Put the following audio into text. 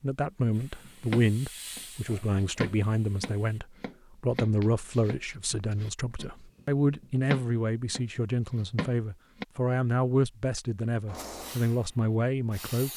And at that moment, the wind, which was blowing straight behind them as they went, brought them the rough flourish of Sir Daniel's trumpeter. I would in every way beseech your gentleness and favour, for I am now worse bested than ever, having lost my way, my cloak,